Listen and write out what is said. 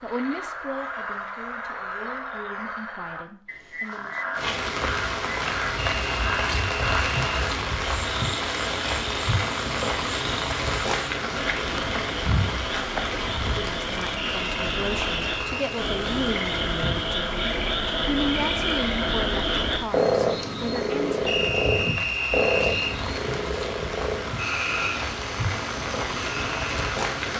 The only scroll had been carried to a rear room and quieted, and the to get what they really needed to do, meaning gasoline or electric cars, where their ends had been.